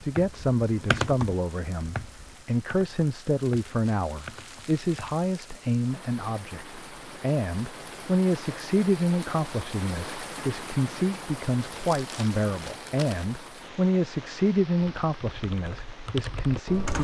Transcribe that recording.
To get somebody to stumble over him and curse him steadily for an hour is his highest aim and object, and when he has succeeded in accomplishing this, his conceit becomes quite unbearable.